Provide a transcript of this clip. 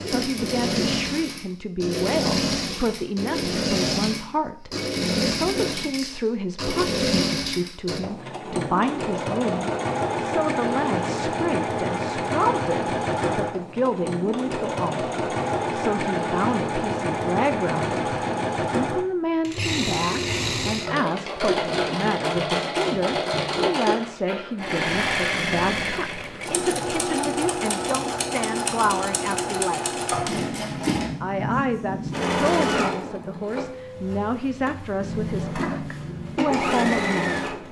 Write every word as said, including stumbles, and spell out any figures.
so he began to shriek and to bewail, 'twas enough to break one's heart. So the king threw his pocket-handkerchief to him to bind his wound. So the lad scraped and scrubbed it, but the gilding wouldn't go off. So he bound a piece of rag round it. And when the man came back and asked what was the matter with his finger, the lad said he'd given it such a bad cut. Into the kitchen with you, and don't stand glowering after light. Aye, aye, that's the soul, said the horse. Now he's after us with his pack. Who has home at night?